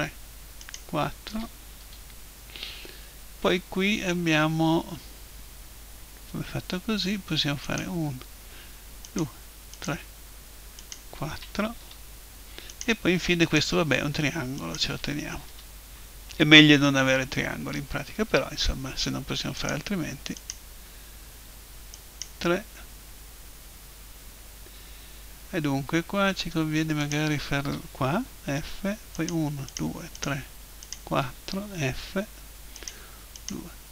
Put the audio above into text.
4. Poi qui abbiamo, come fatto così, possiamo fare 1, 2, 3, 4 e poi infine questo, vabbè, è un triangolo, ce lo teniamo. È meglio non avere triangoli in pratica, però insomma, se non possiamo fare altrimenti. 3. E dunque qua ci conviene magari fare qua F, poi 1, 2, 3, 4 F, 2,